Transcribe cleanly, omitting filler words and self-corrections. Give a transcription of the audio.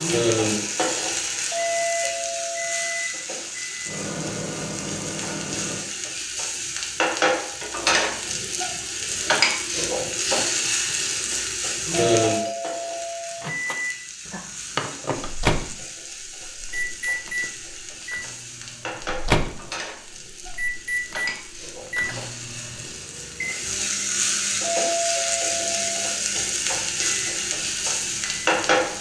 (no speech)